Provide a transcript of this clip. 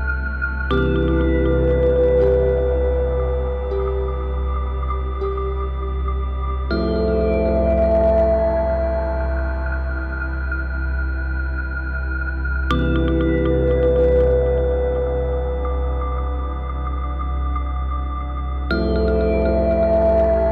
(no speech)